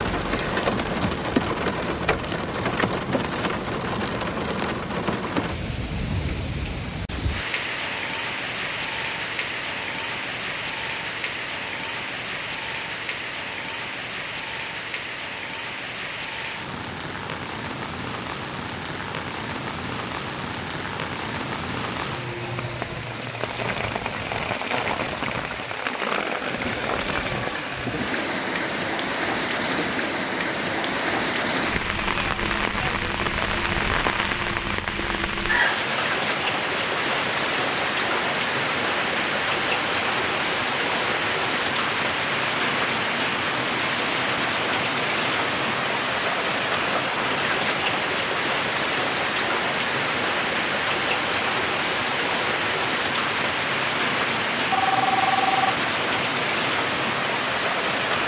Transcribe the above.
(no speech)